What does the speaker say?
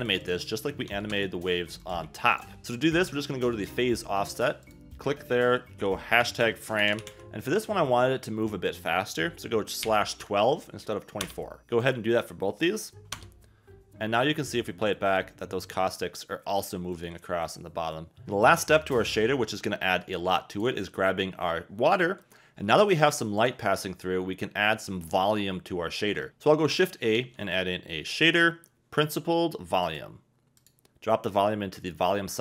animate this just like we animated the waves on top. So to do this, we're just going to go to the phase offset, click there, go #frame. And for this one, I wanted it to move a bit faster. So go /12 instead of 24. Go ahead and do that for both these. And now you can see if we play it back that those caustics are also moving across in the bottom. The last step to our shader, which is going to add a lot to it, is grabbing our water. And now that we have some light passing through, we can add some volume to our shader. So I'll go Shift-A and add in a shader, principled volume. Drop the volume into the volume